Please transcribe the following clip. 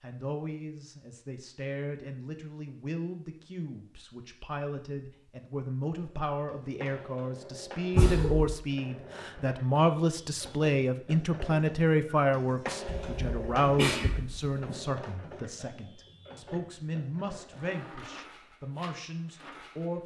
And always, as they stared and literally willed the cubes which piloted and were the motive power of the air cars to speed and more speed, that marvelous display of interplanetary fireworks which had aroused the concern of Sarkin II. Spokesmen must vanquish the Martians or